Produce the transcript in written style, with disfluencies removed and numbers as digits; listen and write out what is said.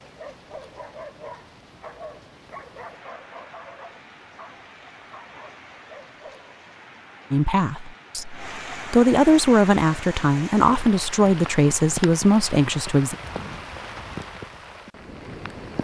Path. Though the others were of an after time and often destroyed the traces he was most anxious to examine.